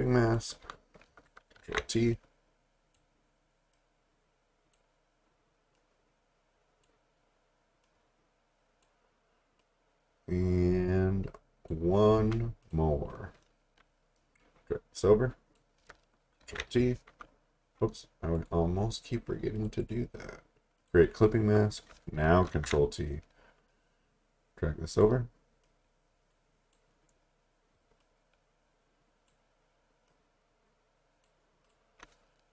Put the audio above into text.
Big mask. Control T. And one more. Good. Sober. Control T. Oops, I would almost keep forgetting to do that. Create clipping mask. Now Control T. Drag this over.